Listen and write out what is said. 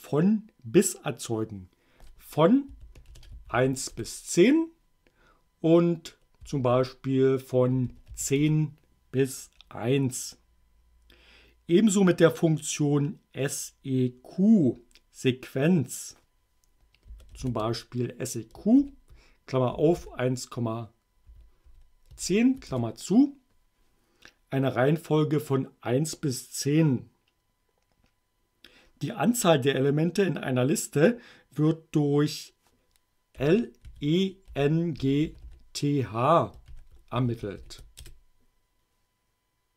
von bis erzeugen. Von 1 bis 10 und zum Beispiel von 10 bis 1. Ebenso mit der Funktion SEQ, Sequenz. Zum Beispiel SEQ, Klammer auf, 1,10, Klammer zu. Eine Reihenfolge von 1 bis 10. Die Anzahl der Elemente in einer Liste wird durch LENGTH ermittelt.